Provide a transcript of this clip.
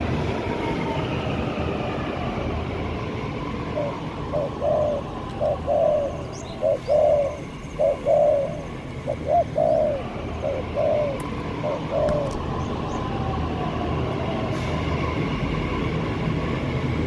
(no speech)